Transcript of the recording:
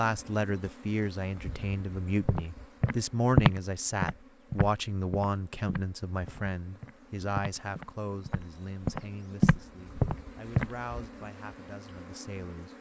last letter the fears I entertained of a mutiny. This morning, as I sat watching the wan countenance of my friend, his eyes half closed and his limbs hanging listlessly, I was roused by half a dozen of the sailors,